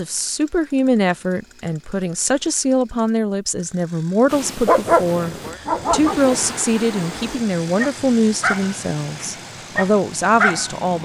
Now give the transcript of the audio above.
of superhuman effort and putting such a seal upon their lips as never mortals put before, 2 girls succeeded in keeping their wonderful news to themselves, although it was obvious to all